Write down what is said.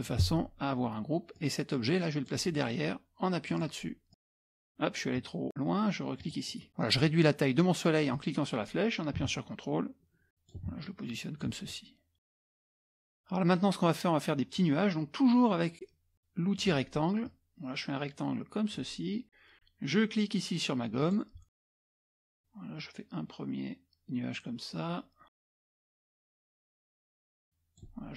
de façon à avoir un groupe, et cet objet là je vais le placer derrière en appuyant là-dessus. Hop, je suis allé trop loin, je reclique ici. Voilà, je réduis la taille de mon soleil en cliquant sur la flèche, en appuyant sur CTRL. Voilà, je le positionne comme ceci. Alors là, maintenant ce qu'on va faire, on va faire des petits nuages, donc toujours avec l'outil rectangle. Voilà, je fais un rectangle comme ceci, je clique ici sur ma gomme, voilà, je fais un premier nuage comme ça, voilà,